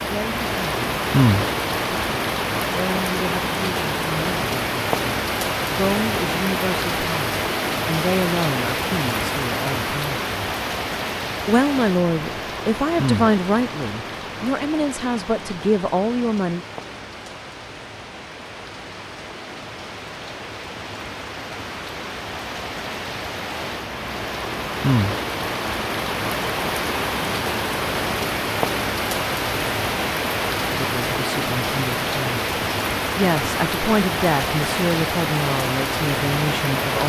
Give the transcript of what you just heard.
Rome is universal past, and they alone are kings who are all powerful. Well, my lord, if I have divined rightly, your eminence has but to give all your money. Yes, at the point of death, Monsieur le Cardinal makes me a donation of all